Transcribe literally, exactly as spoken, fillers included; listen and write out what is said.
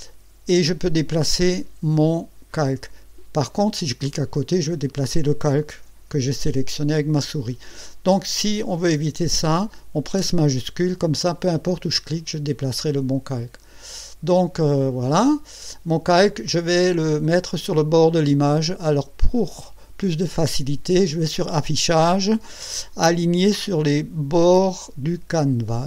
et je peux déplacer mon calque. Par contre, si je clique à côté, je vais déplacer le calque que j'ai sélectionné avec ma souris. Donc si on veut éviter ça, on presse majuscule, comme ça, peu importe où je clique, je déplacerai le bon calque. Donc euh, voilà, mon calque, je vais le mettre sur le bord de l'image. Alors pour plus de facilité, je vais sur affichage, aligner sur les bords du canevas.